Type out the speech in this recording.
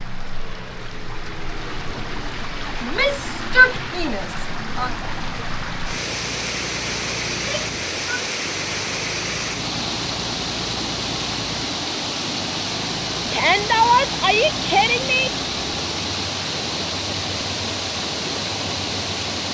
Mr. Penis. $10? Are you kidding me?